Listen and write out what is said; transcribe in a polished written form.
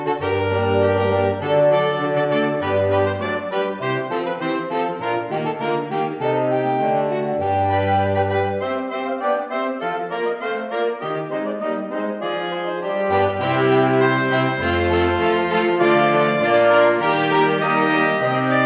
(no speech)